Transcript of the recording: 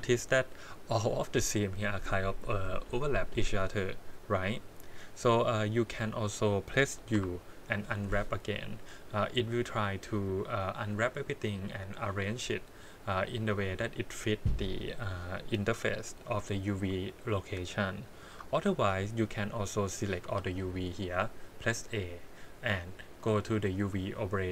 Notice that all of the CM here are kind of overlap each other, right? So you can also press U and unwrap again. It will try to unwrap everything and arrange it in the way that it fits the interface of the UV location. Otherwise, you can also select all the UV here, press A, and go to the UV operator.